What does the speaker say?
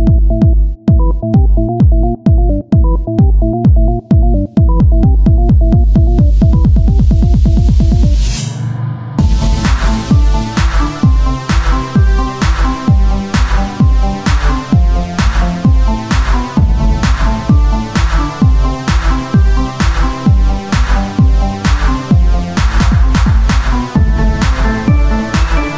(no speech)